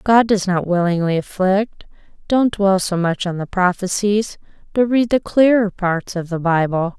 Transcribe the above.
God does not willingly afflict. Don't dwell so much on the prophecies, but read the clearer parts of the Bible.